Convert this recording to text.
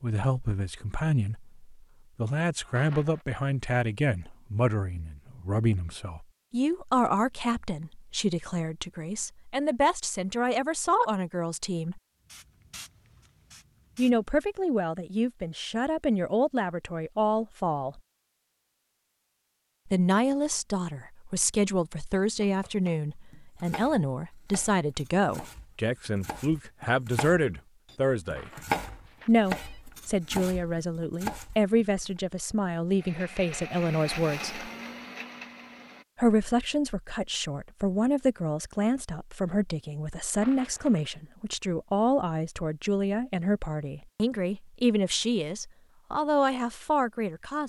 With the help of his companion, the lad scrambled up behind Tad again, muttering and rubbing himself. "You are our captain," she declared to Grace, "and the best center I ever saw on a girls' team. You know perfectly well that you've been shut up in your old laboratory all fall." The Nihilist's daughter was scheduled for Thursday afternoon, and Eleanor decided to go. "Jex and Fluke have deserted Thursday." "No," said Julia resolutely, every vestige of a smile leaving her face at Eleanor's words. Her reflections were cut short, for one of the girls glanced up from her digging with a sudden exclamation which drew all eyes toward Julia and her party. "Angry, even if she is, although I have far greater cause